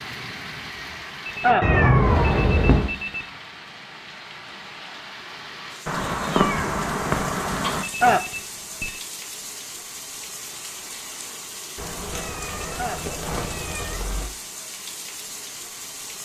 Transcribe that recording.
(no speech)